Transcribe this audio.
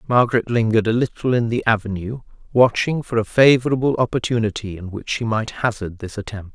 Margaret lingered a little in the avenue, watching for a favourable opportunity in which she might hazard this attempt.